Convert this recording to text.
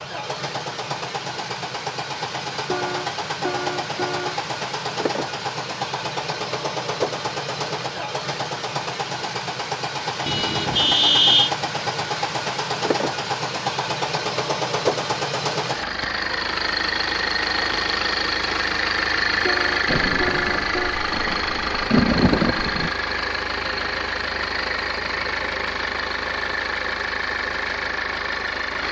(no speech)